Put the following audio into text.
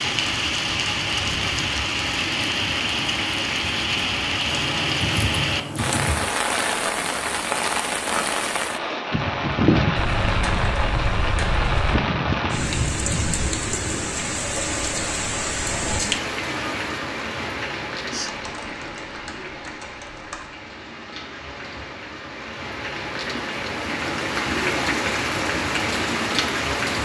(no speech)